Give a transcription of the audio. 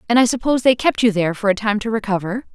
And I suppose they kept you there for a time to recover?